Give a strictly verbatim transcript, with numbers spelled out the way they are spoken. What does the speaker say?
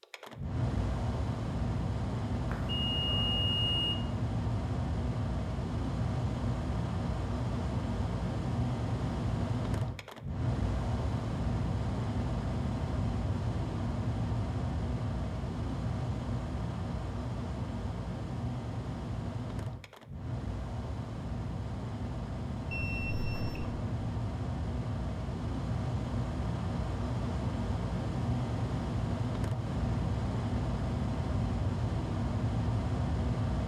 (no speech)